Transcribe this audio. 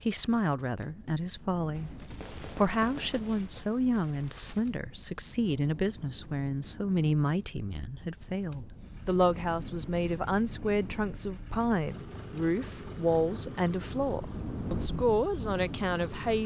He smiled rather at his folly. For how should one so young and slender succeed in a business wherein so many mighty men had failed? The log house was made of unsquared trunks of pine, roof, walls, and a floor. Scores on account of hay